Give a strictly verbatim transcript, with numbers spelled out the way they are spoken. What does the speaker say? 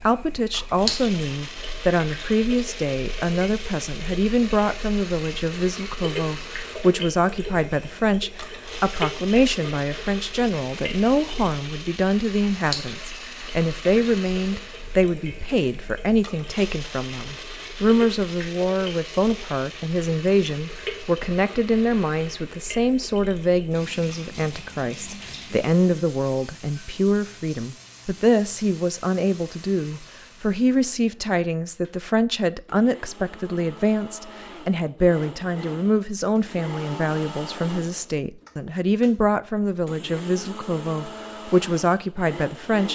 Alpatich also knew that on the previous day another peasant had even brought from the village of Vysokovo, which was occupied by the French, a proclamation by a French general that no harm would be done to the inhabitants, and if they remained, they would be paid for anything taken from them. Rumors of the war with Bonaparte and his invasion were connected in their minds with the same sort of vague notions of Antichrist, the end of the world, and pure freedom. But this he was unable to do, for he received tidings that the French had unexpectedly advanced and had barely time to remove his own family and valuables from his estate, and had even brought from the village of Vysokovo, which was occupied by the French,